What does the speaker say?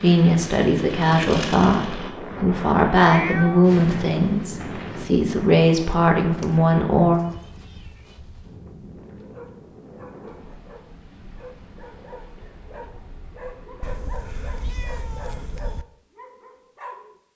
Genius studies the casual thought, who far back in the womb of things sees the rays parting from one orb.